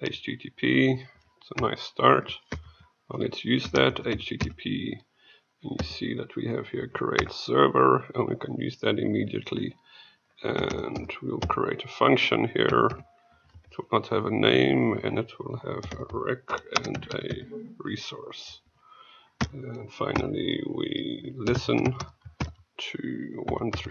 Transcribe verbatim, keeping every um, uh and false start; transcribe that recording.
H T T P. It's a nice start. Now let's use that H T T P. And you see that we have here create server, and we can use that immediately. And we'll create a function here. It will not have a name, and it will have a rec and a resource. And finally, we listen to one three.